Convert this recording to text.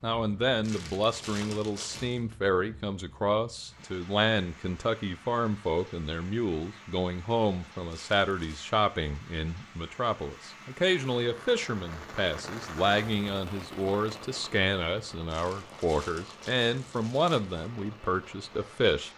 Now and then, the blustering little steam ferry comes across to land Kentucky farm folk and their mules going home from a Saturday's shopping in Metropolis. Occasionally, a fisherman passes, lagging on his oars to scan us and our quarters, and from one of them we purchased a fish